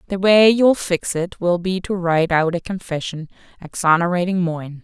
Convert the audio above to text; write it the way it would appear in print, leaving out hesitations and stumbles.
The way you'll fix it will be to write out a confession exonerating Moyne.